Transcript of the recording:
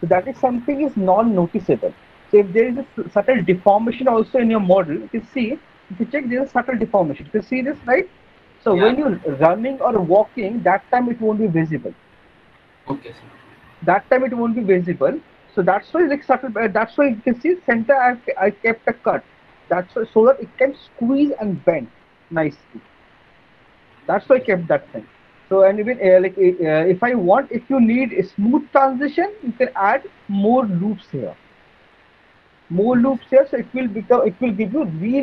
So that is something is non-noticeable. So if there is a subtle deformation also in your model, you can see, if you check, there is a subtle deformation. You can see this, right? So when you're running or walking, that time it won't be visible. Okay, sir. That time it won't be visible. So that's why like subtle. That's why you can see center. I kept a cut. That's why, so that it can squeeze and bend nicely. That's why I kept that thing. So and even if you need a smooth transition, you can add more loops here. More loops here, so it will give you real